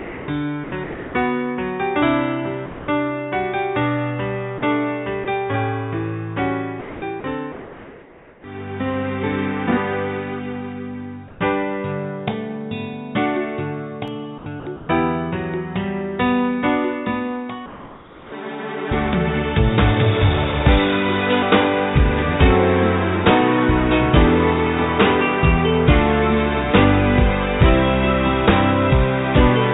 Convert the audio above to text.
(no speech)